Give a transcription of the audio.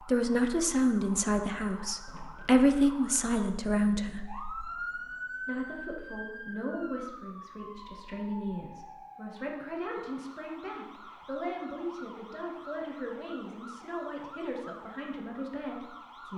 There was not a sound inside the house. Everything was silent around her. Neither footfall nor whisperings reached her straining ears. Rose Red cried out and sprang back. The lamb bleated, the dove fluttered her wings, and Snow White hid herself behind her mother's bed.